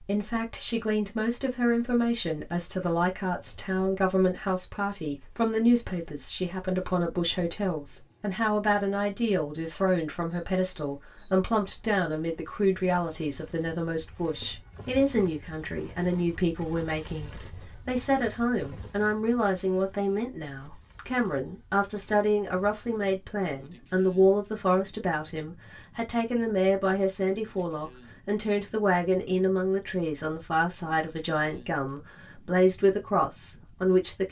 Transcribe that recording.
In fact, she gleaned most of her information as to the Leichhardt's Town Government House party from the newspapers she happened upon at bush hotels, and how about an ideal dethroned from her pedestal and plumped down amid the crude realities of the nethermost bush. It is a new country and a new people we're making. They said at home, and I'm realising what they meant now. Cameron, after studying a roughly made plan and the wall of the forest about him, had taken the mare by her sandy forelock and turned the wagon in among the trees on the far side of a giant gum, blazed with a cross, on which the